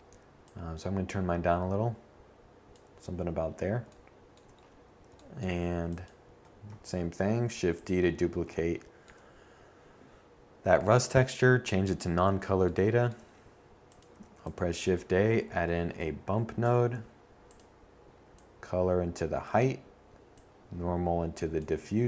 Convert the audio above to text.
So I'm going to turn mine down a little, something about there. And same thing, Shift D to duplicate that rust texture, change it to non-color data. I'll press Shift A, add in a bump node, color into the height, normal into the diffuse.